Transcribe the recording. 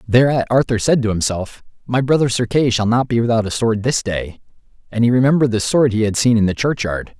Thereat Arthur said to himself, "My brother Sir Kay shall not be without a sword this day." And he remembered the sword he had seen in the churchyard.